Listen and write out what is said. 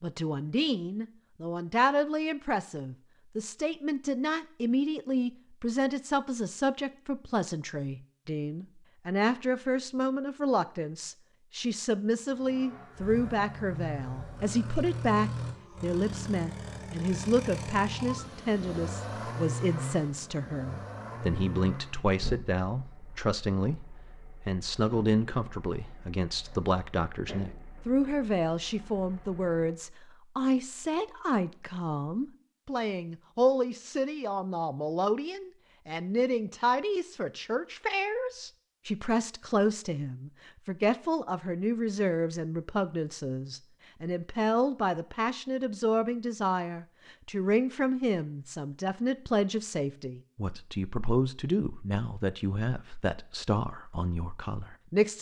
But to Undine, though undoubtedly impressive, the statement did not immediately present itself as a subject for pleasantry, and after a first moment of reluctance, she submissively threw back her veil. As he put it back, their lips met, and his look of passionate tenderness was incense to her. Then he blinked twice at Val, trustingly, and snuggled in comfortably against the Black Doctor's neck. Through her veil she formed the words, "I said I'd come," playing Holy City on the melodeon and knitting tidies for church fairs. She pressed close to him, forgetful of her new reserves and repugnances, and impelled by the passionate, absorbing desire to wring from him some definite pledge of safety. "What do you propose to do now that you have that star on your collar?" Nixon